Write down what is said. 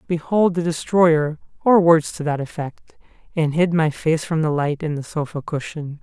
Behold the destroyer, or words to that effect, and hid my face from the light in the sofa cushion.